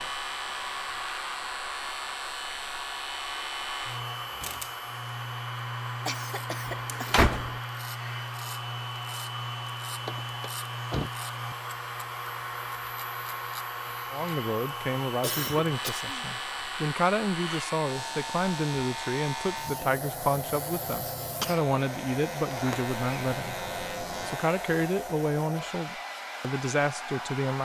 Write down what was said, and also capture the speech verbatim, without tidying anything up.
Along the road came Arazu's wedding procession. When Kata and Guja saw this, they climbed into the tree and took the tiger's pawn shell with them. Kata wanted to eat it, but Guja would not let him. So Kata carried it away on his shoulder. The disaster to the